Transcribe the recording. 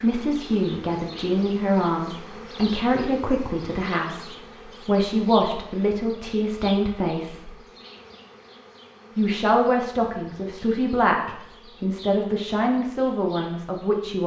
Mrs. Hugh gathered June in her arms and carried her quickly to the house, where she washed the little tear-stained face. "You shall wear stockings of sooty black instead of the shining silver ones of which you